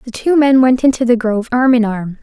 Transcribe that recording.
The two men went into the grove arm in arm.